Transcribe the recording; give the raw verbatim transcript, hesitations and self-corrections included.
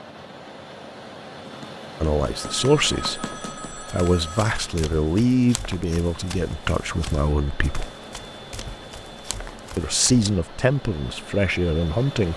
analyse the sources, I was vastly relieved to be able to get in touch with my own people. For a season of temperance, fresh air and hunting,